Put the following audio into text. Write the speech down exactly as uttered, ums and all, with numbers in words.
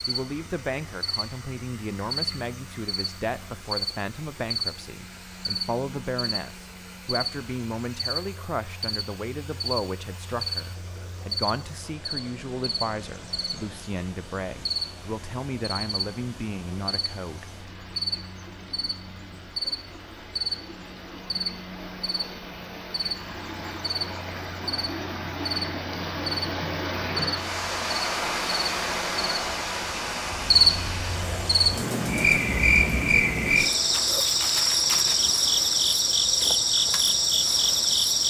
We will leave the banker contemplating the enormous magnitude of his debt before the phantom of bankruptcy, and follow the Baroness, who after being momentarily crushed under the weight of the blow which had struck her, had gone to seek her usual advisor, Lucien Debray, who will tell me that I am a living being and not a code.